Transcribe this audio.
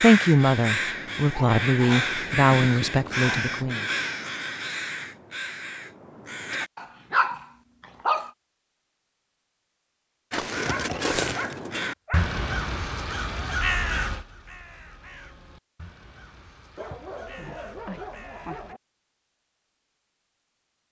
"Thank you, mother," replied Louis, bowing respectfully to the queen.